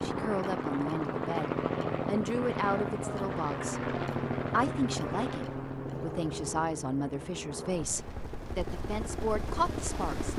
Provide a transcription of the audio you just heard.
She curled up on the end of the bed and drew it out of its little box. I think she'll like it, with anxious eyes on Mother Fisher's face. That the fence board caught the sparks